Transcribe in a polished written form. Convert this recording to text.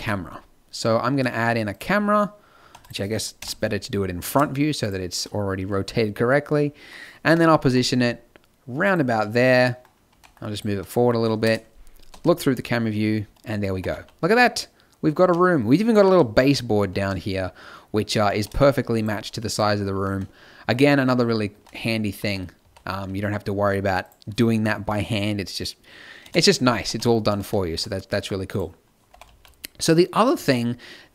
camera. So I'm going to add in a camera. Actually, I guess it's better to do it in front view so that it's already rotated correctly. And then I'll position it round about there. I'll just move it forward a little bit. Look through the camera view, and there we go. Look at that. We've got a room. We've even got a little baseboard down here, which is perfectly matched to the size of the room. Again, another really handy thing. You don't have to worry about doing that by hand. It's just nice. It's all done for you. So that's really cool. So the other thing